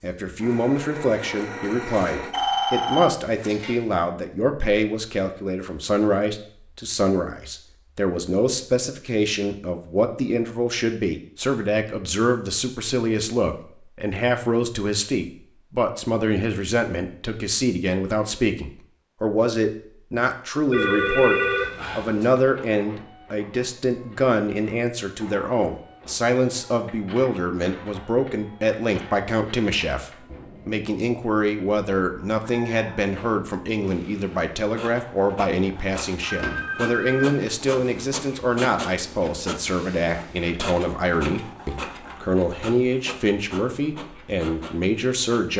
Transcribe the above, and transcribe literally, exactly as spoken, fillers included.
After a few moments' reflection, he replied, "It must, I think, be allowed that your pay was calculated from sunrise to sunrise. There was no specification of what the interval should be." Servadac observed the supercilious look, and half rose to his feet, but, smothering his resentment, took his seat again without speaking. Or was it not truly the report of another and a distant gun in answer to their own? The silence of bewilderment was broken at length by Count Timascheff, making inquiry whether nothing had been heard from England either by telegraph or by any passing ship. "Whether England is still in existence or not, I suppose," said Servadac in a tone of irony. Colonel Heneage Finch Murphy and Major Sir John